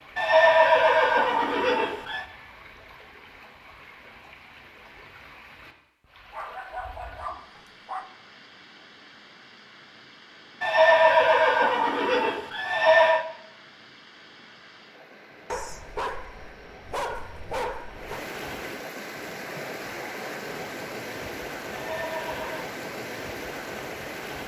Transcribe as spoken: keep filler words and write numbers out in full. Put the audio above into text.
(no speech)